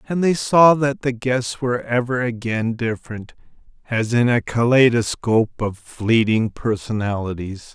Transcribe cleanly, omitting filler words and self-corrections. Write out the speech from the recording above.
and they saw that the guests were ever again different, as in a kaleidoscope of fleeting personalities.